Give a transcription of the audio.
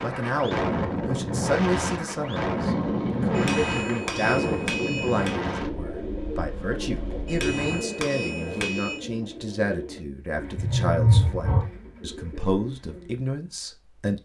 Like an owl who should suddenly see the sunrise, the Korea had been dazzled and blinded, as it were, by virtue. He had remained standing, and he had not changed his attitude after the child's flight. It was composed of ignorance and